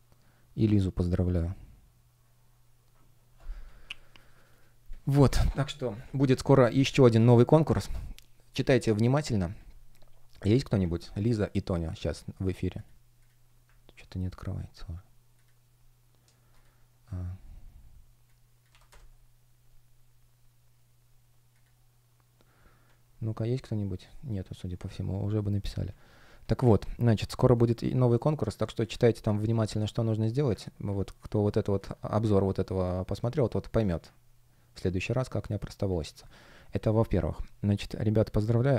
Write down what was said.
И Лизу поздравляю. Вот, так что будет скоро еще один новый конкурс. Читайте внимательно. Есть кто-нибудь? Лиза и Тоня сейчас в эфире. Что-то не открывается. Ну-ка, есть кто-нибудь? Нету, судя по всему, уже бы написали. Так вот, значит, скоро будет и новый конкурс, так что читайте там внимательно, что нужно сделать. Вот кто вот это вот обзор вот этого посмотрел, тот поймет в следующий раз, как не опростоволоситься. Это во-первых. Значит, ребята, поздравляю.